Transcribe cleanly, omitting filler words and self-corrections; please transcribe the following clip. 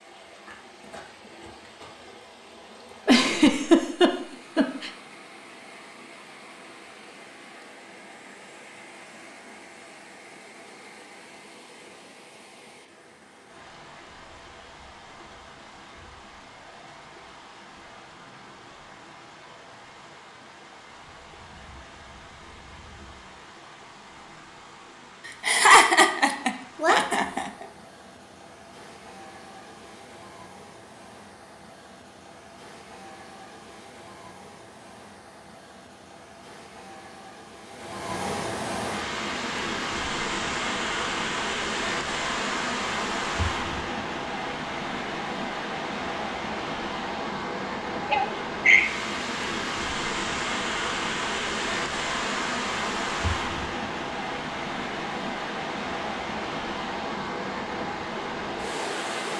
(no speech)